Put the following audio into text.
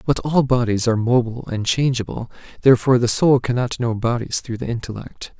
But all bodies are mobile and changeable, therefore the soul cannot know bodies through the intellect.